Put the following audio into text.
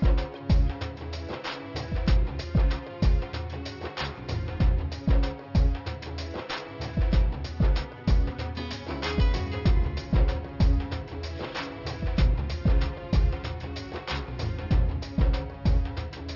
(no speech)